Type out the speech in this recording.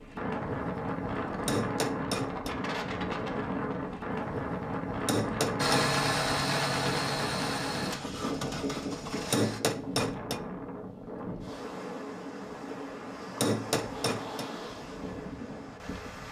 (no speech)